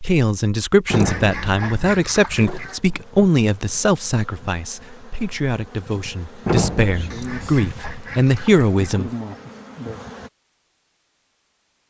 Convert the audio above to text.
Tales and descriptions of that time, without exception, speak only of the self-sacrifice, patriotic devotion, despair, grief, and the heroism